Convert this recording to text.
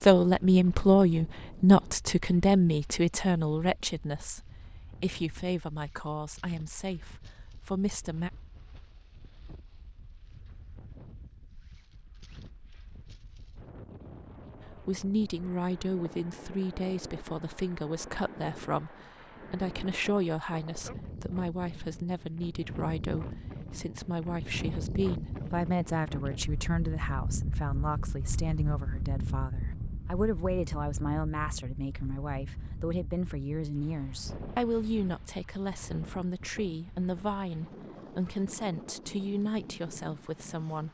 So let me implore you not to condemn me to eternal wretchedness. If you favour my cause, I am safe, for Mr. was kneading Rheido within 3 days before the finger was cut therefrom, and I can assure your highness that my wife has never needed Rheido since my wife she has been. 5 minutes afterwards she returned to the house and found Locksley standing over her dead father. I would have waited till I was my own master to make her my wife, though it had been for years and years. Why will you not take a lesson from the tree and the vine, and consent to unite yourself with someone?